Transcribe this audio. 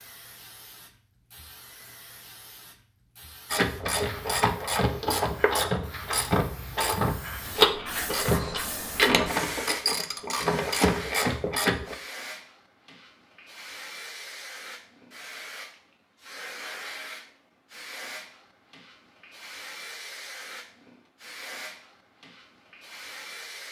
(no speech)